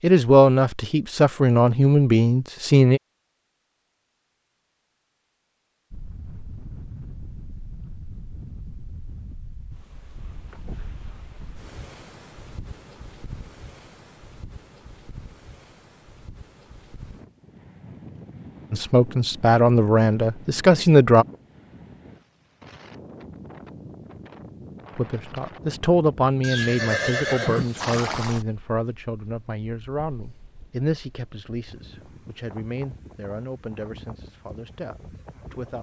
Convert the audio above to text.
It is well enough to heap suffering on human beings, seeing it smoked and spat on the veranda, discussing the drop with their stock. This told upon me and made my physical burdens harder for me than for other children of my years around me. In this he kept his leases, which had remained there unopened ever since his father's death, which without